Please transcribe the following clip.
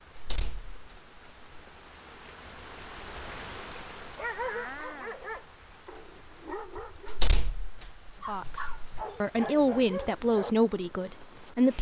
Box. An ill wind that blows nobody good. And the